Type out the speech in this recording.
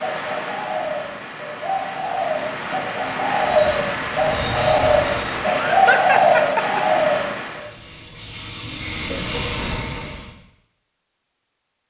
(no speech)